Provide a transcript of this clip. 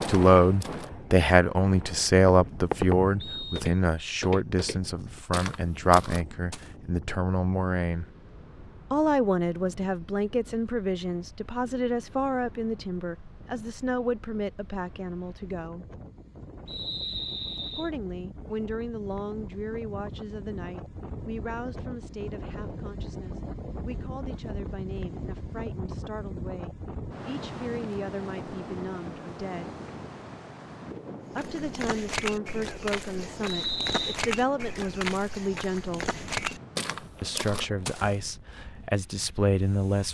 To load, they had only to sail up the fjord within a short distance of the front and drop anchor in the terminal moraine. All I wanted was to have blankets and provisions deposited as far up in the timber as the snow would permit a pack animal to go. Accordingly, when during the long, dreary watches of the night, we roused from a state of half-consciousness, we called each other by name in a frightened, startled way, each fearing the other might be benumbed or dead. Up to the time the storm first broke on the summit, its development was remarkably gentle. The structure of the ice, as displayed in the less